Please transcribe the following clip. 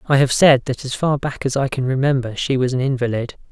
I have said that as far back as I can remember she was an invalid.